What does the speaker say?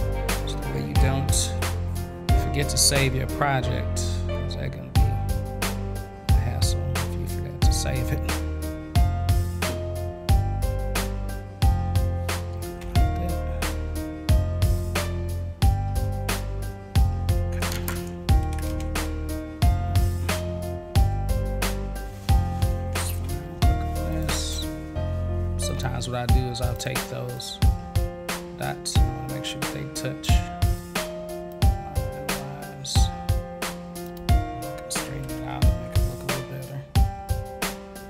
So that way you don't forget to save your project, because that can be a hassle if you forget to save it. Sometimes what I do is I'll take those dots and make sure that they touch my lines. I can straighten it out and make it look a little better.